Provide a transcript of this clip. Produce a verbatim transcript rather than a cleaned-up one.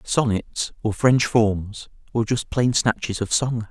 sonnets or French forms, or just plain snatches of song.